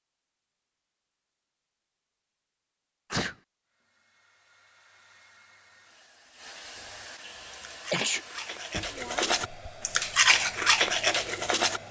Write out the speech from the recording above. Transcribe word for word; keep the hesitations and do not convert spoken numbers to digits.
Actu-